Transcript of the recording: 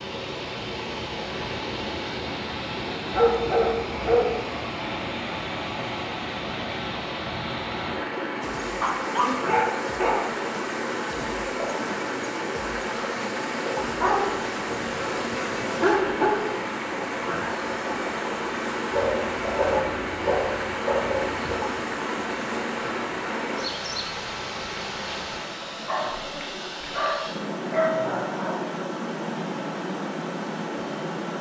(no speech)